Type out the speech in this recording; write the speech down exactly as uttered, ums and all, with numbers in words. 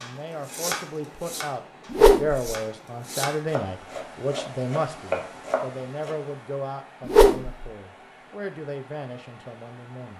And they are forcibly put out Barrow-wares on Saturday night, which they must be, for they never would go out of their own accord. Where do they vanish until Monday morning?